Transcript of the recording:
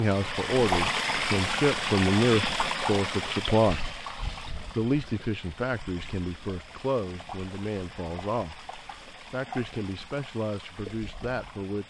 house for orders when shipped from the nearest source of supply. The least efficient factories can be first closed when demand falls off. Factories can be specialized to produce that for which